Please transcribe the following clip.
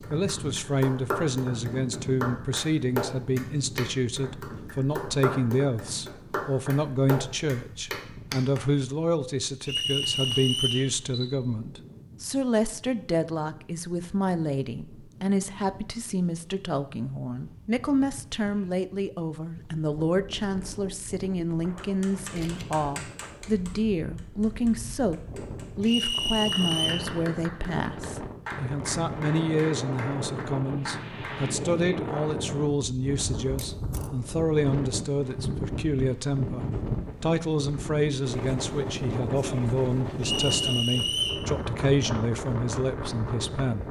The list was framed of prisoners against whom proceedings had been instituted for not taking the oaths or for not going to church, and of whose loyalty certificates had been produced to the government. Sir Leicester Dedlock is with my lady, and is happy to see Mr. Tulkinghorn. Michaelmas term lately over, and the Lord Chancellor sitting in Lincoln's Inn Hall. The deer, looking so, leave quagmires where they pass. He had sat many years in the House of Commons, had studied all its rules and usages, and thoroughly understood its peculiar temper. Titles and phrases against which he had often borne his testimony dropped occasionally from his lips and his pen.